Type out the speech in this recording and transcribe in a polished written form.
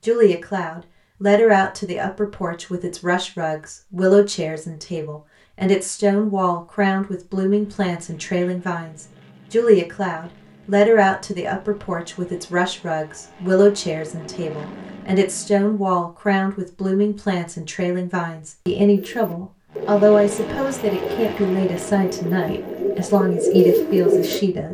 Julia Cloud led her out to the upper porch with its rush rugs, willow chairs and table, and its stone wall crowned with blooming plants and trailing vines. Julia Cloud led her out to the upper porch with its rush rugs, willow chairs and table, and its stone wall crowned with blooming plants and trailing vines. Any trouble, although I suppose that it can't be laid aside tonight, as long as Edith feels as she does.